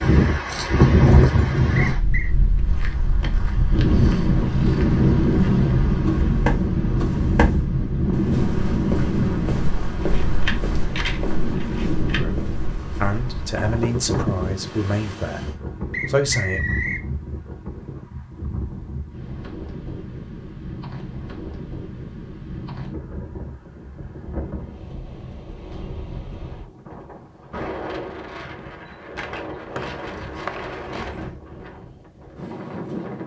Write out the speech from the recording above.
And, to Emmeline's surprise, remained there. So saying,